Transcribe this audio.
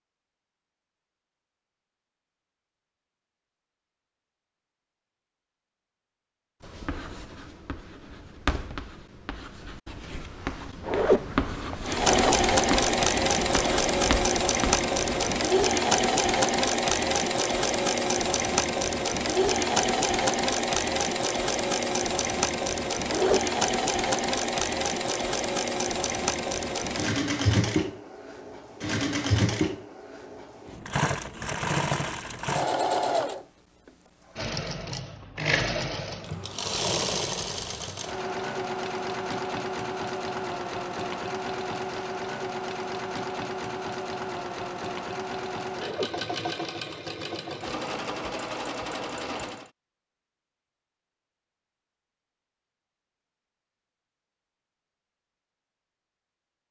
(no speech)